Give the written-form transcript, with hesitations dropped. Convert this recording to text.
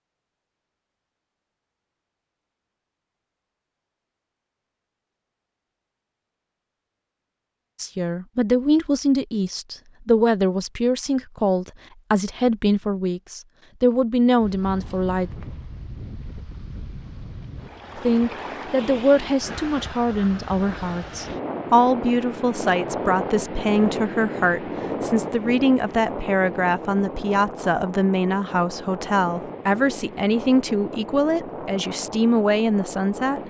Year, but the wind was in the east. The weather was piercing cold, as it had been for weeks. There would be no demand for light. I think that the world has too much hardened our hearts. All beautiful sights brought this pang to her heart since the reading of that paragraph on the piazza of the Mena House Hotel. Ever see anything to equal it as you steam away in the sunset?